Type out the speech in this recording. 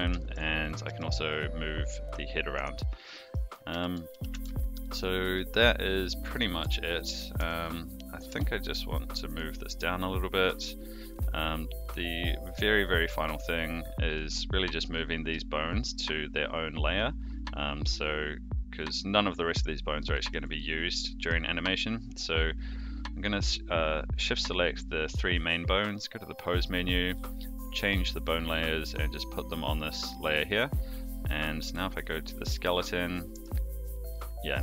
and I can also move the head around. So that is pretty much it. I think I just want to move this down a little bit. The very final thing is really just moving these bones to their own layer. Because none of the rest of these bones are actually going to be used during animation. So I'm going to shift select the 3 main bones, go to the pose menu, change the bone layers and just put them on this layer here. And now if I go to the skeleton,